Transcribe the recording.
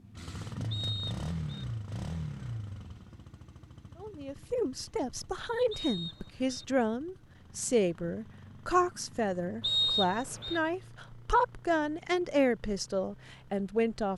Only a few steps behind him. His drum, saber, cock's feather, clasp knife, pop gun, and air pistol, and went off